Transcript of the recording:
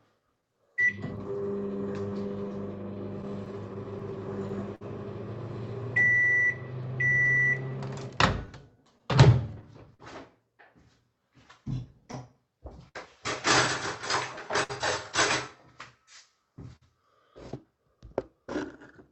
(no speech)